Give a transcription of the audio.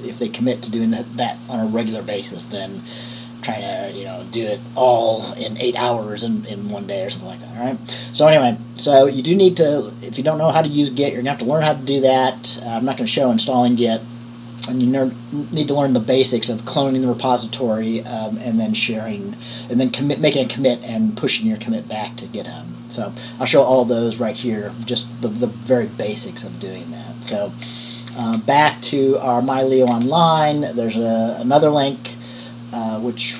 if they commit to doing that on a regular basis than trying to, do it all in 8 hours in one day or something like that, all right? So anyway, so you do need to, if you don't know how to use Git, you're going to have to learn how to do that. I'm not going to show installing Git. And you need to learn the basics of cloning the repository and then sharing, and then making a commit and pushing your commit back to GitHub. So I'll show all those right here, just the very basics of doing that. So back to our MyLeo Online, there's another link which